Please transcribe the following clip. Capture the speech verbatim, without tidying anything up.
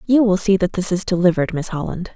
You will see that this is delivered, Miss Holland.